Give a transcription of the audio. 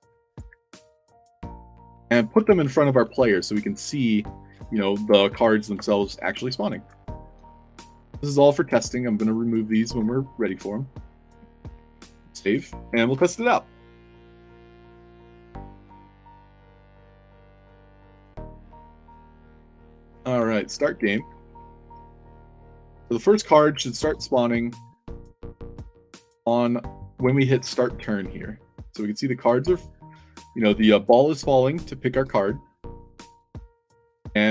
and put them in front of our players so we can see, you know, the cards themselves actually spawning. This is all for testing. I'm going to remove these when we're ready for them. Save, and we'll test it out. Alright, start game. So the first card should start spawning on when we hit start turn here. So we can see the cards are, you know, the ball is falling to pick our card.